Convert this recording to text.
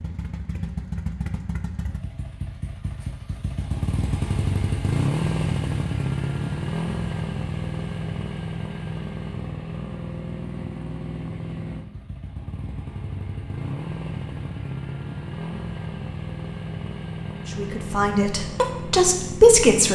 We could find it. Just biscuits,